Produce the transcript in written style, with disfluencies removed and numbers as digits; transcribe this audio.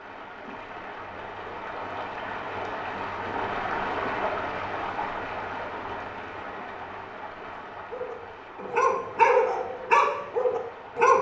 (no speech)